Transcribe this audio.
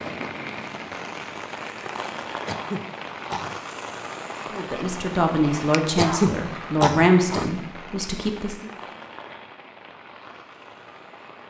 That Mr. Daubeny's Lord Chancellor, Lord Ramsden, was to keep the secret.